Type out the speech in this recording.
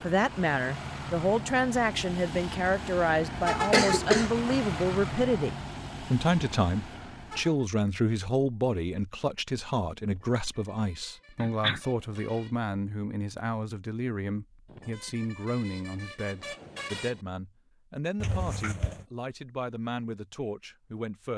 For that matter, the whole transaction had been characterized by almost unbelievable rapidity. From time to time, chills ran through his whole body and clutched his heart in a grasp of ice. Danglars thought of the old man whom, in his hours of delirium, he had seen groaning on his bed, the dead man, and then the party, lighted by the man with the torch, who went first,